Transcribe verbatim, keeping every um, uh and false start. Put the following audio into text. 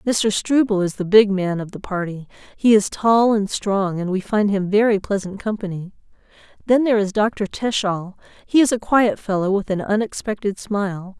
Mister Struble is the big man of the party. He is tall and strong, and we find him very pleasant company. Then there is Doctor Teschall. He is a quiet fellow with an unexpected smile.